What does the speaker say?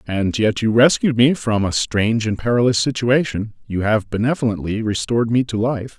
And yet you rescued me from a strange and perilous situation. You have benevolently restored me to life.